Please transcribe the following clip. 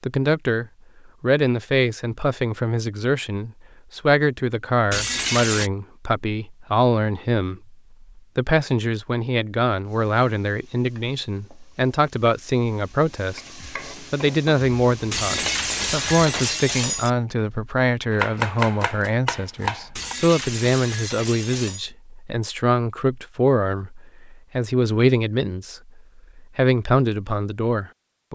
The conductor, red in the face and puffing from his exertion, swaggered through the car, muttering, "Puppy, I'll learn him." The passengers, when he had gone, were loud in their indignation, and talked about singing a protest, but they did nothing more than talk. But Florence was sticking on to the proprietor of the home of her ancestors. Philip examined his ugly visage and strong, crooked forearm as he was waiting admittance, having pounded upon the door.